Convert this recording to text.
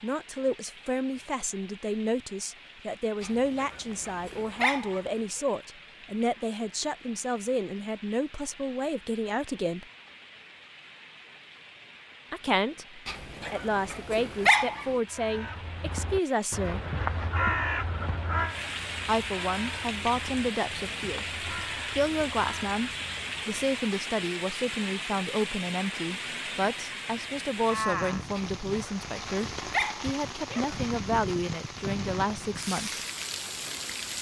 Not till it was firmly fastened did they notice that there was no latch inside or handle of any sort, and that they had shut themselves in and had no possible way of getting out again. "I can't." At last the grey goose stepped forward, saying, "Excuse us, sir." "I, for one, have bottomed the depths of fear. Fill your glass, ma'am." The safe in the study was certainly found open and empty, but, as Mr. Bolsover informed the police inspector, he had kept nothing of value in it during the last 6 months.